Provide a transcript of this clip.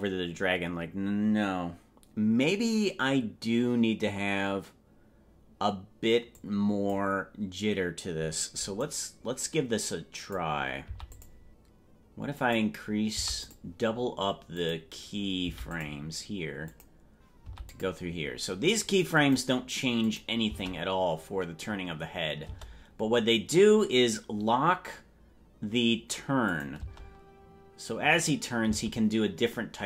for the dragon. Like, no. Maybe I do need to have a bit more jitter to this. So let's give this a try. What if I double up the keyframes here to go through here? So these keyframes don't change anything at all for the turning of the head. But what they do is lock the turn. So as he turns, he can do a different type